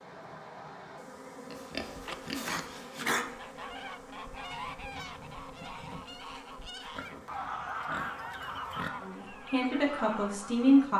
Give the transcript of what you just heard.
Handed a cup of steaming coffee